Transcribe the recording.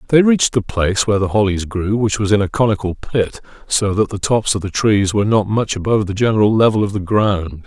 They reached the place where the hollies grew, which was in a conical pit, so that the tops of the trees were not much above the general level of the ground.